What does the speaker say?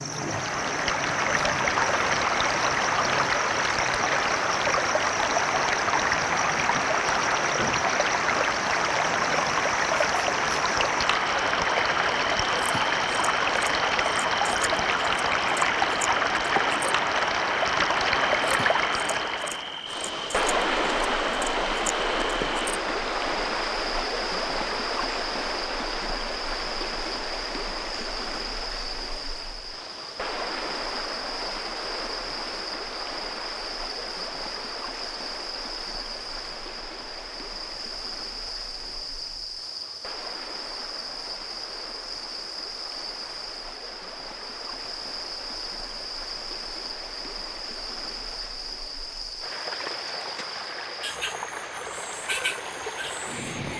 (no speech)